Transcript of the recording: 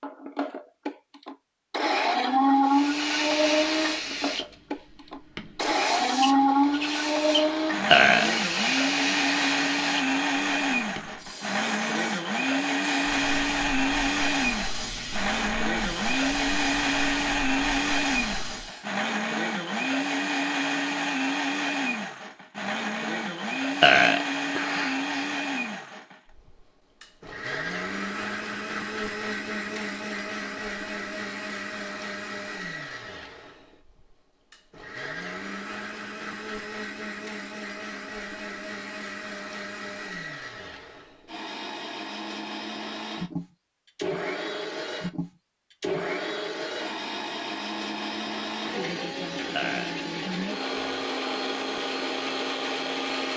(no speech)